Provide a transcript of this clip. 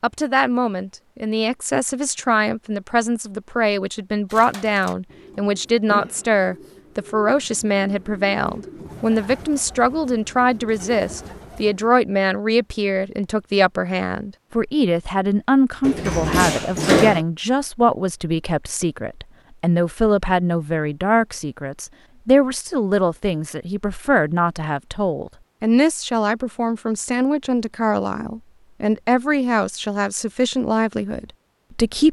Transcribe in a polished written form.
Up to that moment, in the excess of his triumph in the presence of the prey which had been brought down and which did not stir, the ferocious man had prevailed. When the victim struggled and tried to resist, the adroit man reappeared and took the upper hand. For Edith had an uncomfortable habit of forgetting just what was to be kept secret, and though Philip had no very dark secrets, there were still little things that he preferred not to have told. And this shall I perform from Sandwich unto Carlisle, and every house shall have sufficient livelihood. To keep